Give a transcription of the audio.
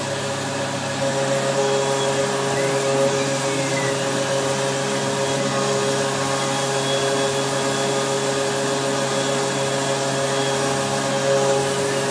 (no speech)